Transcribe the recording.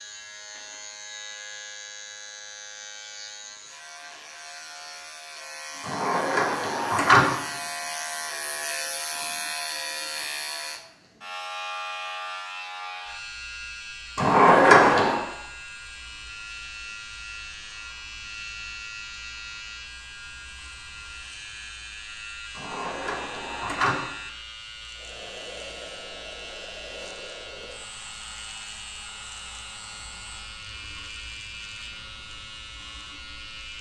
(no speech)